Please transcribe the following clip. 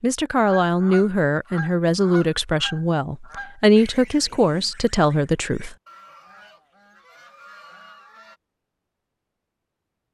Mr. Carlyle knew her and her resolute expression well, and he took his course to tell her the truth.